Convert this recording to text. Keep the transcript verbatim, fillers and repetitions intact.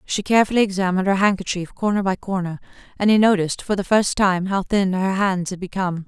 She carefully examined her handkerchief corner by corner, and he noticed for the first time how thin her hands had become.